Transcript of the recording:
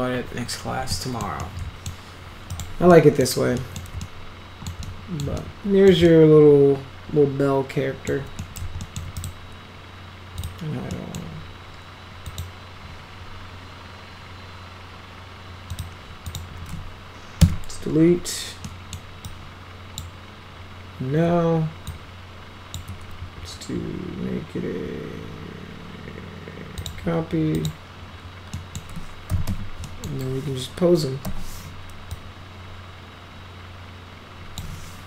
Next class tomorrow. I like it this way. But here's your little bell character. And I don't. Let's delete. Now let's make it a copy. And then we can just pose them.